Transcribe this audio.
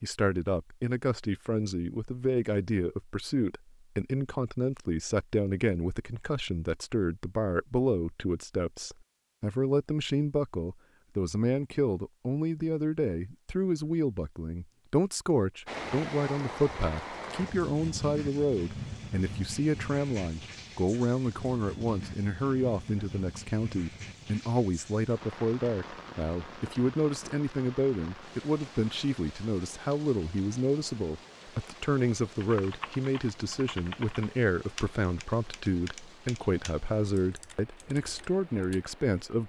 He started up in a gusty frenzy with a vague idea of pursuit, and incontinently sat down again with a concussion that stirred the bar below to its depths. Never let the machine buckle. There was a man killed only the other day through his wheel buckling. Don't scorch, don't ride on the footpath, keep your own side of the road, and if you see a tram line, go round the corner at once and hurry off into the next county, and always light up before dark. Now, if you had noticed anything about him, it would have been chiefly to notice how little he was noticeable. At the turnings of the road, he made his decision with an air of profound promptitude, and quite haphazard. An extraordinary expanse of